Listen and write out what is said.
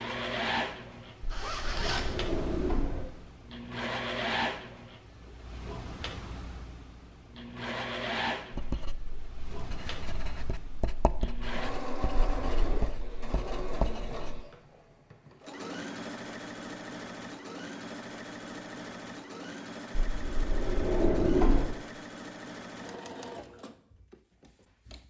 (no speech)